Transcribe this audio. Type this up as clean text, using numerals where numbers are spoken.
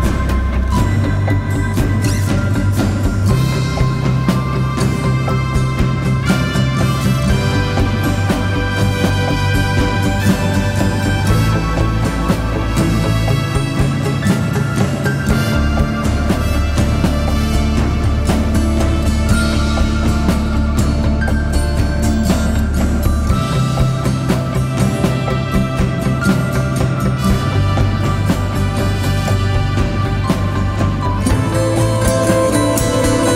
(no speech)